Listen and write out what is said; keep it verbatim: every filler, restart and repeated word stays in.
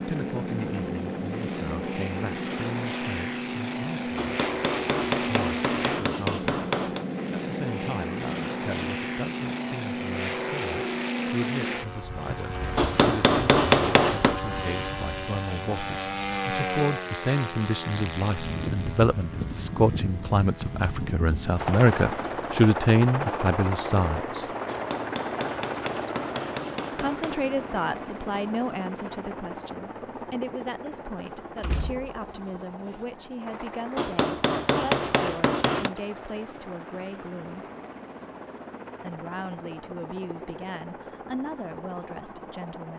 ten o'clock in the evening all the crowd came back, bringing a carriage and in the carriage was Margaret and Sir Harvey. At the same time allow me to tell you that it does not seem to me absurd to admit that the Spider is advantageously educated by thermal bodies, which afford the same conditions of life and development as the scorching climates of Africa and South America, should attain a fabulous size. Concentrated thought supplied no answer to the question, and it was at this point that the cheery optimism with which he had begun the day left George and gave place to a grey gloom. And roundly to abuse began another well-dressed gentleman.